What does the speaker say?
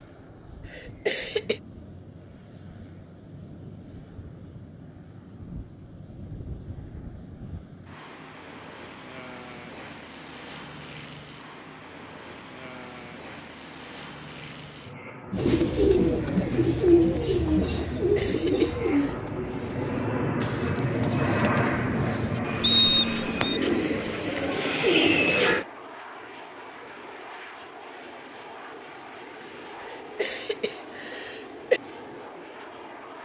(no speech)